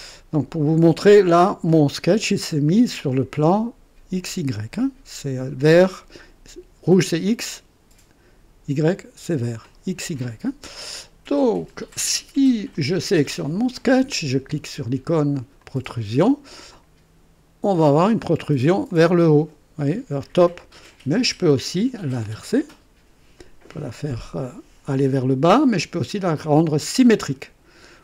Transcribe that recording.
Donc pour vous montrer, là, mon sketch, il s'est mis sur le plan XY. Hein. C'est vert, rouge c'est X, Y c'est vert, XY. Hein. Donc, si je sélectionne mon sketch, je clique sur l'icône protrusion, on va avoir une protrusion vers le haut, vous voyez, vers top. Mais je peux aussi l'inverser, je peux la faire aller vers le bas, mais je peux aussi la rendre symétrique.